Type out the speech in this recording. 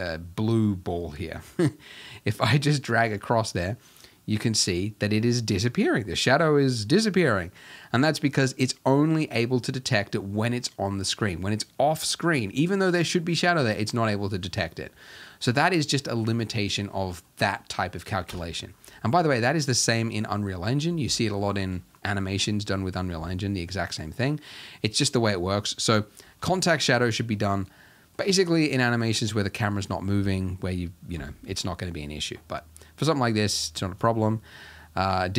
blue ball here. If I just drag across there, you can see that it is disappearing. The shadow is disappearing. And that's because it's only able to detect it when it's on the screen. When it's off screen, even though there should be shadow there, it's not able to detect it. So that is just a limitation of that type of calculation. And by the way, that is the same in Unreal Engine. You see it a lot in animations done with Unreal Engine, the exact same thing. It's just the way it works. So contact shadow should be done basically in animations where the camera's not moving, where you know, it's not going to be an issue. But for something like this, it's not a problem.